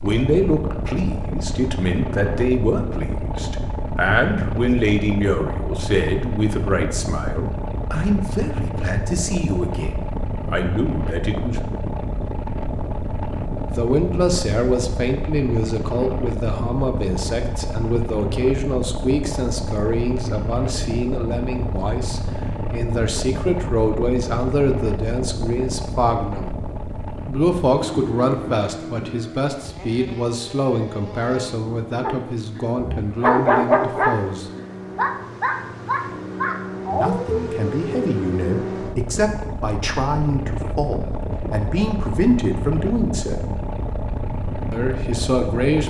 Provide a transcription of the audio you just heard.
When they looked pleased, it meant that they were pleased. And when Lady Muriel said with a bright smile, "I'm very glad to see you again," I knew that it was true. The windless air was faintly musical, with the hum of insects and with the occasional squeaks and scurryings of unseen lemming voice in their secret roadways under the dense green sphagnum. Blue Fox could run fast, but his best speed was slow in comparison with that of his gaunt and long-limbed foes. Nothing can be heavy, you know, except by trying to fall, and being prevented from doing so. There he saw a grayish